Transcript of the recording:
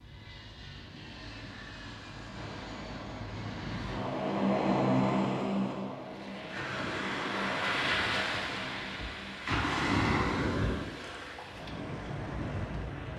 (no speech)